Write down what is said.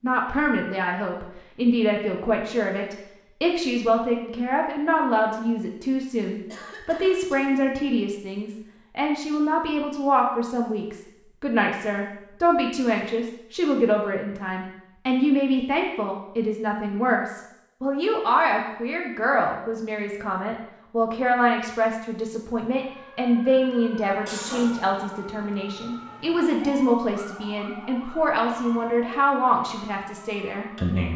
Not permanently, I hope. Indeed, I feel quite sure of it, if she is well taken care of, and not allowed to use it too soon. But these sprains are tedious things, and she will not be able to walk for some weeks. Good night, sir. Don't be too anxious. She will get over it in time, and you may be thankful it is nothing worse." "Well, you are a queer girl," was Mary's comment, while Caroline expressed her disappointment and vainly endeavored to change Elsie's determination. It was a dismal place to be in, and poor Elsie wondered how long she would have to stay there.